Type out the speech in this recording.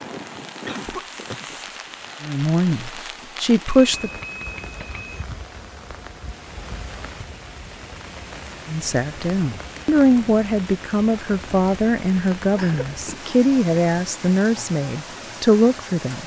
In the morning, she'd push the and sat down. Wondering what had become of her father and her governess, Kitty had asked the nursemaid to look for them.